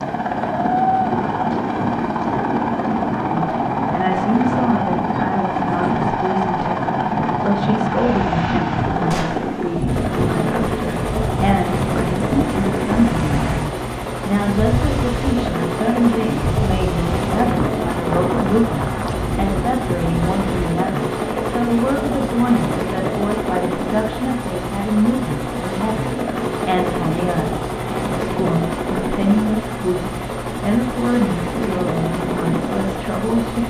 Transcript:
And I soon saw that Kyle was not displeasing to her, but she scolded him for being and for his inconsistency. Now, just as Letitia suddenly made an effort at a local movement and separating one from the other, so the work of the morning was set forth by the production of his having movement and habit, and on the other, school, continuous school, and the poor and material and was troubles to